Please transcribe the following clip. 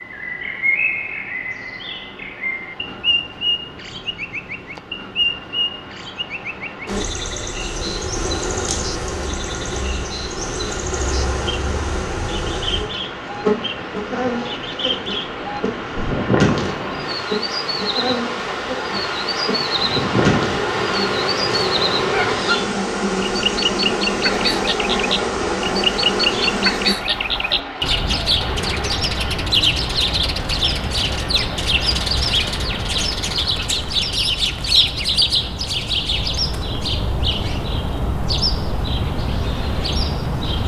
(no speech)